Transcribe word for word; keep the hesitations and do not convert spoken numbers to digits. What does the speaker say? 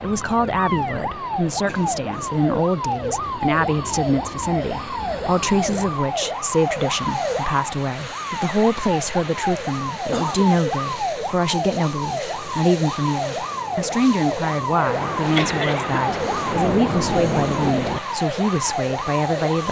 It was called Abbeywood, from the circumstance that in old days an abbey had stood in its vicinity, all traces of which, save tradition, had passed away. But the whole place heard the truth from me. It would do no good, for I should get no belief, not even from you. A stranger inquired why. The answer was that, as a leaf was swayed by the wind, so he was swayed by everybody about.